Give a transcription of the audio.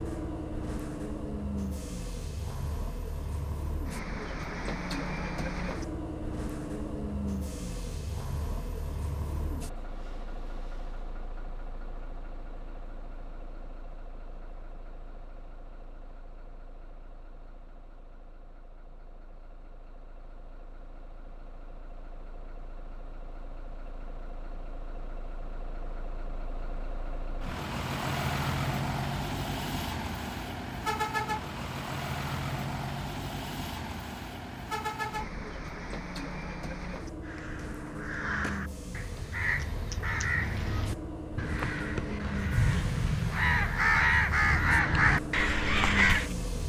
(no speech)